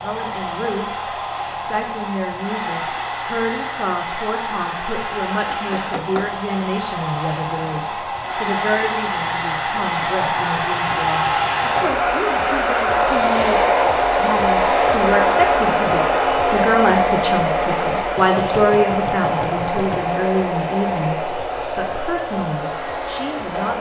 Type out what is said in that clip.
Ellen and Ruth, stifling their amusement, heard and saw poor Tom put to a much more severe examination than the other boys, for the very reason that he had come dressed in his uniform. "Of course you are 2 bright schoolmates, that is, who were expected to be," the girl asked the chums quickly, while the story of the fountain had been told them earlier in the evening. But personally she had not